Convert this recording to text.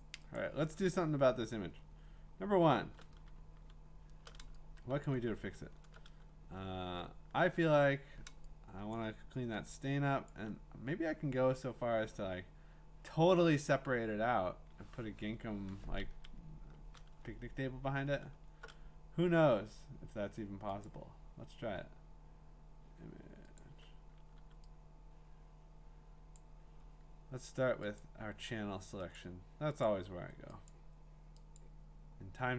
Alright, let's do something about this image. Number one, what can we do to fix it? I feel like I want to clean that stain up, and maybe I can go so far as to like totally separate it out and put a Gingham like picnic table behind it. Who knows if that's even possible? Let's try it. Image. Let's start with our channel selection. That's always where I go. In time